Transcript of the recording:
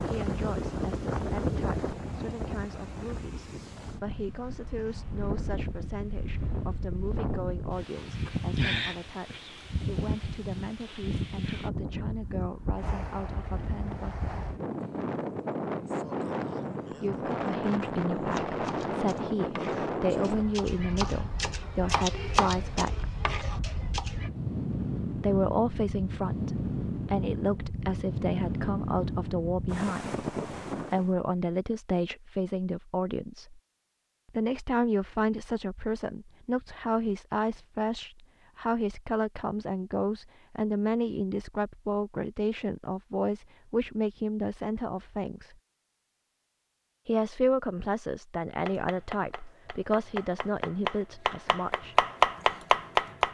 He enjoys as the appetite certain kinds of movies, but he constitutes no such percentage of the movie-going audience as some other types. He went to the mantelpiece and took up the China girl rising out of a pen bottle. "You've got a hinge in your back," said he. "They open you in the middle. Your head flies back." They were all facing front, and it looked as if they had come out of the wall behind, and were on the little stage facing the audience. The next time you find such a person, note how his eyes flash, how his color comes and goes, and the many indescribable gradations of voice which make him the center of things. He has fewer complexes than any other type, because he does not inhibit as much.